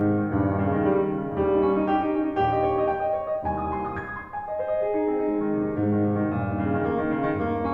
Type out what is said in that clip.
(no speech)